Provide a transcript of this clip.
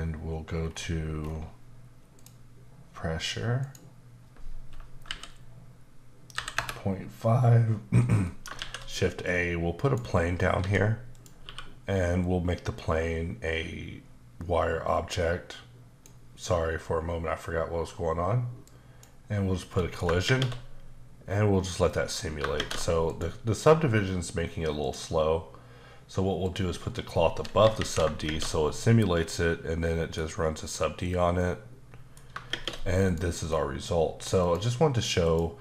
And we'll go to pressure, 0.5, Shift A, we'll put a plane down here, and we'll make the plane a wire object. Sorry, for a moment I forgot what was going on. And we'll just put a collision, and we'll just let that simulate. So the subdivision is making it a little slow. So what we'll do is put the cloth above the sub D so it simulates it, and then it just runs a sub D on it. And this is our result. So I just wanted to show